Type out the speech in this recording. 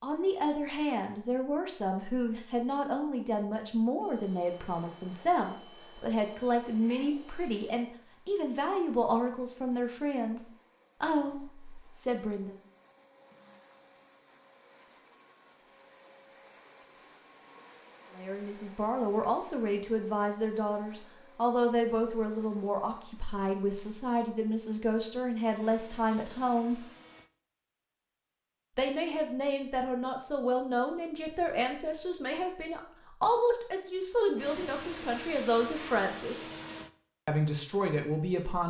On the other hand, there were some who had not only done much more than they had promised themselves, but had collected many pretty and even valuable articles from their friends. "Oh," said Brenda. Larry and Mrs. Barlow were also ready to advise their daughters, although they both were a little more occupied with society than Mrs. Gostar and had less time at home. "They may have names that are not so well known, and yet their ancestors may have been almost as useful in building up this country as those of Francis. Having destroyed it will be upon